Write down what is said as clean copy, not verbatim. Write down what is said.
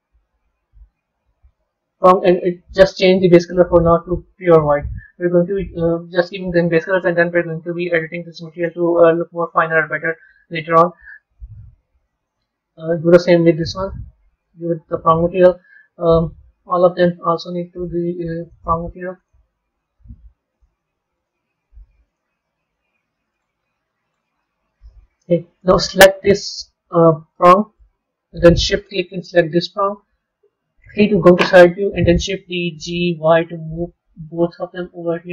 and just change the base color for now to pure white. We're going to be just giving them base colors, and then we're going to be editing this material to look more finer and better later on. Do the same with this one, with the prong material. All of them also need to be prong material. Okay, now select this prong, then shift click and select this prong. Here to go to side view, and then shift the G, Y to move both of them over here.